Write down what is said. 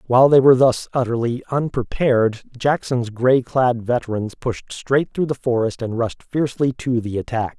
While they were thus utterly unprepared, Jackson's gray-clad veterans pushed straight through the forest and rushed fiercely to the attack.